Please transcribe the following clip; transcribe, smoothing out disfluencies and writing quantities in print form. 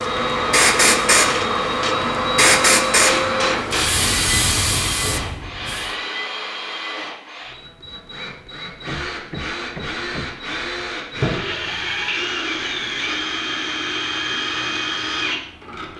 (no speech)